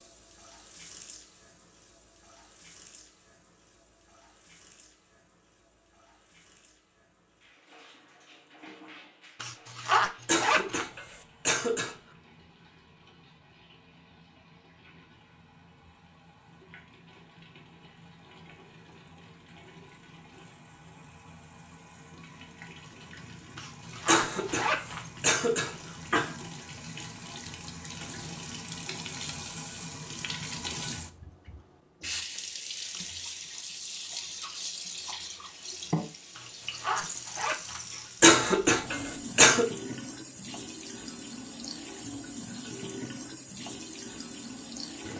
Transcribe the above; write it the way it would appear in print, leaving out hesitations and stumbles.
(no speech)